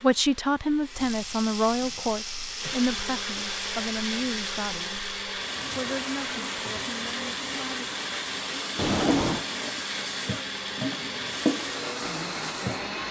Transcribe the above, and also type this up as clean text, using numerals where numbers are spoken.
What she taught him of tennis on the royal court, in the presence of an amused audience, was as nothing to what he learned privately.